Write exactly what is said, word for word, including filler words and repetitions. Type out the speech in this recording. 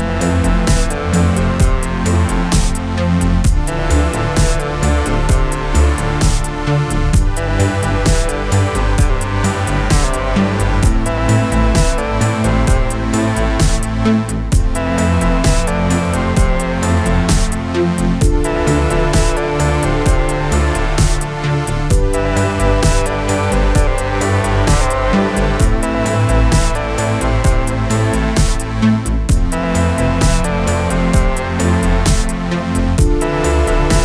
(no speech)